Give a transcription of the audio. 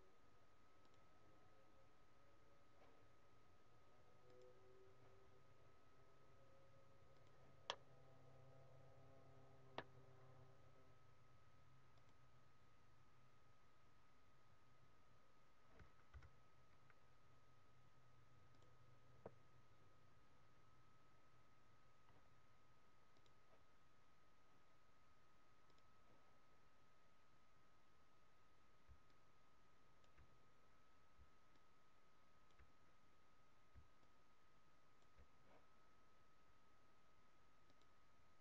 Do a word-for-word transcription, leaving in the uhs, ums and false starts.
(no speech)